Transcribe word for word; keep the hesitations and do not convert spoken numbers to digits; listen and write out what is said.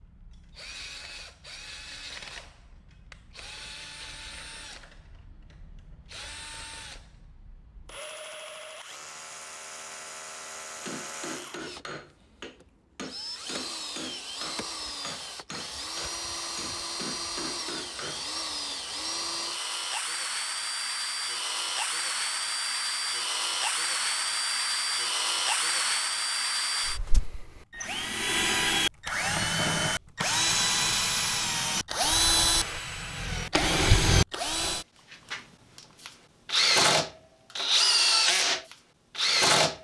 (no speech)